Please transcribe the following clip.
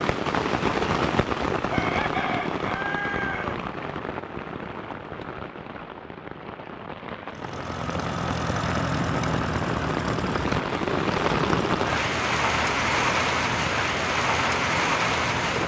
(no speech)